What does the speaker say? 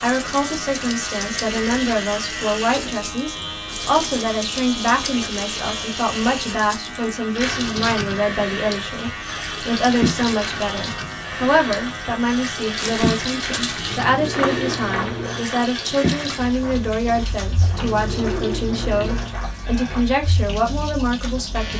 I recall the circumstance that a number of us wore white dresses, also that I shrank back into myself and felt much abashed when some verses of mine were read by the editor, with others so much better. However, that mine received little attention. The attitude of the time was that of children climbing their dooryard fence to watch an approaching show, and to conjecture what more remarkable spectacle